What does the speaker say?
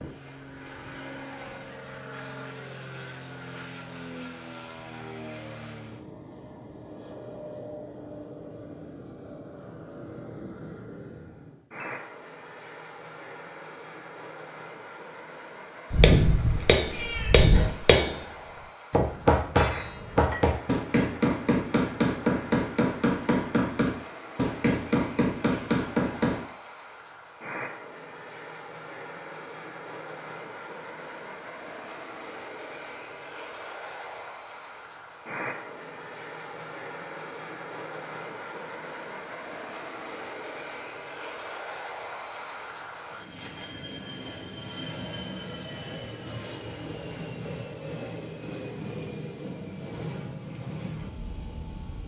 (no speech)